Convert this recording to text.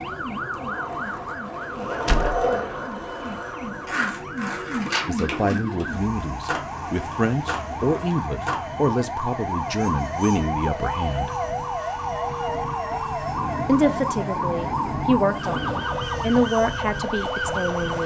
Of bilingual communities, with French or English, or less probably German, winning the upper hand. Indefatigably, he worked on, and the work had to be its own language.